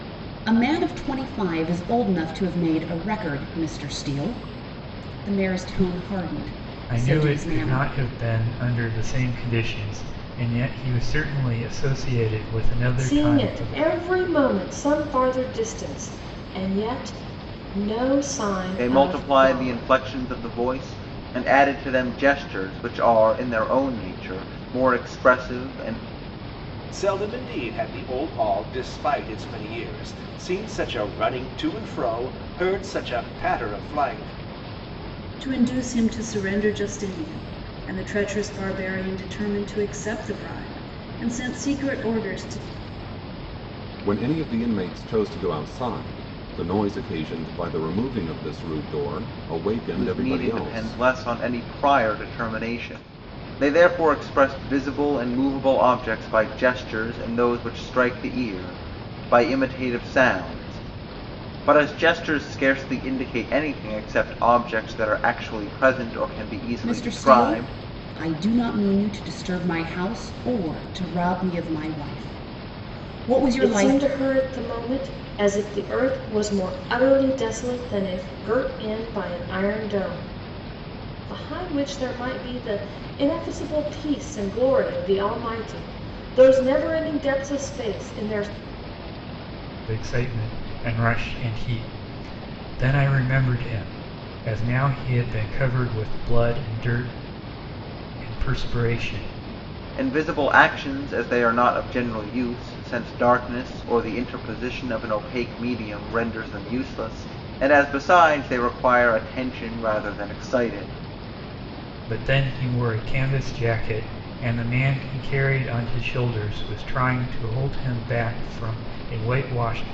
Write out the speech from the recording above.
A man of 25 is old enough to have made a record, Mr. Steele. The mayor's tone hardened. I knew it could not have been under the same conditions, and yet he was certainly associated with another kind of... Seeing it every moment some farther distance, and yet no sign. They multiplied the inflections of the voice, and added to them gestures which are, in their own nature, more expressive and... Seldom indeed had the old hall, despite its many years, seen such a running to and fro, heard such a patter of flight. To induce him to surrender Justinian, and the treacherous barbarian determined to accept the bribe, and sent secret orders to... When any of the inmates chose to go outside, the noise occasioned by the removing of this rude door awakened everybody else. Depends less on any prior determination. They therefore expressed visible and movable objects by gestures and those which strike the ear, by imitative sounds. But as gestures scarcely indicate anything except objects that are actually present or can be easily described... Mr. Steele, I do not mean you to disturb my house or to rob me of my wife. What was your life... It seemed to her at the moment as if the earth was more utterly desolate than if girt in by an iron dome, behind which there might be the ineffaceable peace and glory of the Almighty, those never-ending depths of space in their... The excitement and rush and heat. Then I remembered him, as now he had been covered with blood and dirt and perspiration. Invisible actions, as they are not of general use, since darkness or the interposition of an opaque medium renders them useless, and as besides they require attention rather than excited. But then he wore a canvas jacket, and the man he carried on his shoulders was trying to hold him back from a whitewashed